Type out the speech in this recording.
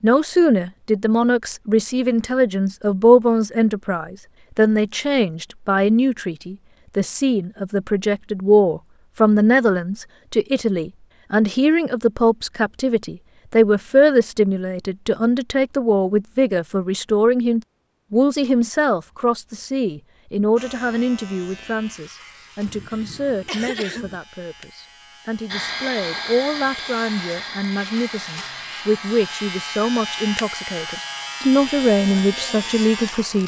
No sooner did the monarchs receive intelligence of Bourbon's enterprise than they changed, by a new treaty, the scene of the projected war, from the Netherlands to Italy, and hearing of the Pope's captivity, they were further stimulated to undertake the war with vigor for restoring him. Wolsey himself crossed the sea in order to have an interview with Francis and to concert measures for that purpose, and he displayed all that grandeur and magnificence with which he was so much intoxicated. Not a reign in which such illegal proceedings